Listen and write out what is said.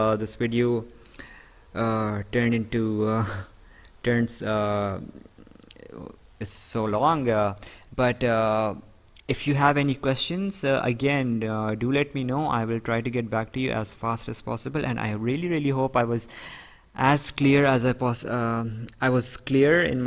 this video is so long, but if you have any questions, again, do let me know. I will try to get back to you as fast as possible, and I really hope I was as clear as I was clear in